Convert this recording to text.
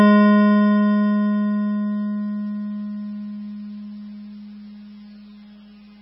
(no speech)